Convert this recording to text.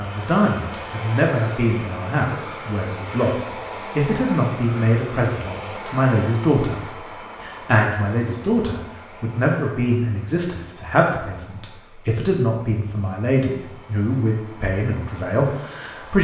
The diamond could never have been in our house, where it was lost, if it had not been made a present of to my lady's daughter; and my lady's daughter would never have been in existence to have the present, if it had not been for my lady, who, with pain and travail, produced